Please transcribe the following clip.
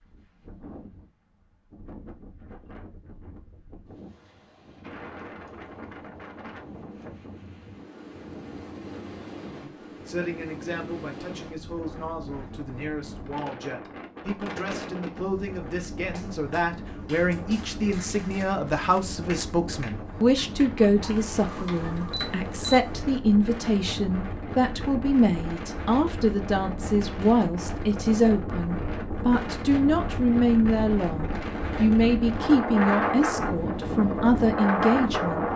Setting an example by touching his hose nozzle to the nearest wall jet. People dressed in the clothing of this gens or that, wearing each the insignia of the house of his spokesman. Wish to go to the supper room, accept the invitation that will be made after the dances whilst it is open, but do not remain there long. You may be keeping your escort from other engagements.